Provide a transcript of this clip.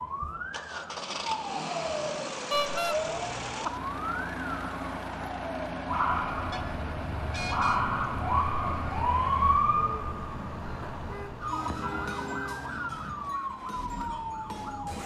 (no speech)